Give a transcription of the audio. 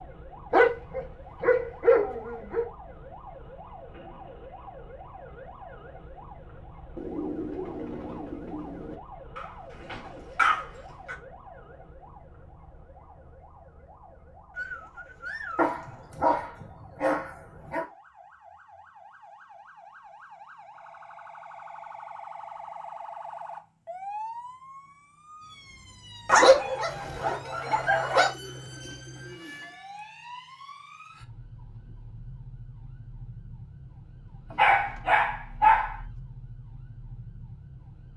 (no speech)